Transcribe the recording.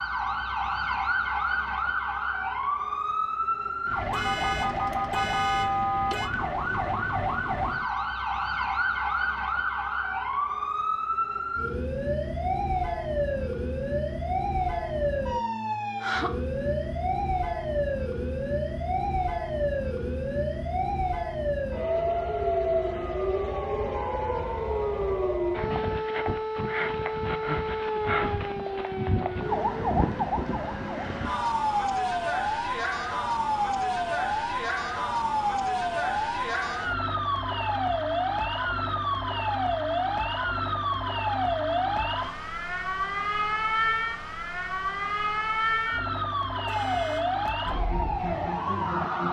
(no speech)